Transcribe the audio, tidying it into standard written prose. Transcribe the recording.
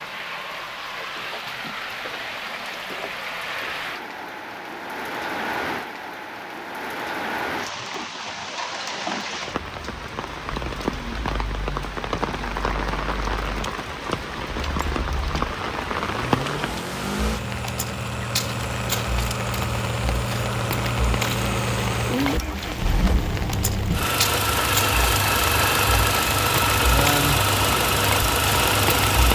(no speech)